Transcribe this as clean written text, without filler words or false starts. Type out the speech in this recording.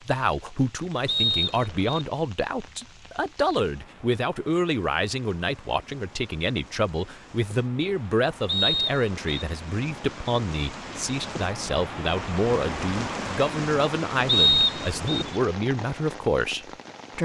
Thou, who to my thinking art beyond all doubt, a dullard, without early rising or night watching or taking any trouble, with the mere breath of knight errantry that has breathed upon thee, seest thyself without more ado governor of an island, as though it were a mere matter of course.